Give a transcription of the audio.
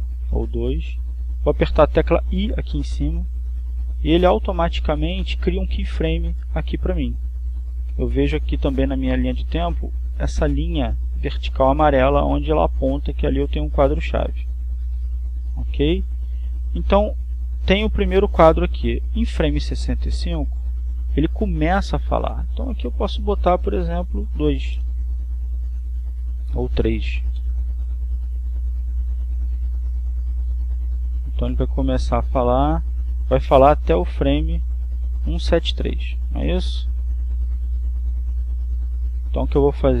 ou 2. Vou apertar a tecla I aqui em cima. E ele automaticamente cria um keyframe aqui para mim. Eu vejo aqui também na minha linha de tempo, essa linha vertical amarela, onde ela aponta que ali eu tenho um quadro-chave. Ok? Então, tem o primeiro quadro aqui. Em frame 65, ele começa a falar. Então aqui eu posso botar, por exemplo, 2 ou 3. Então ele vai começar a falar, vai falar até o frame 173, não é isso? Então o que eu vou fazer?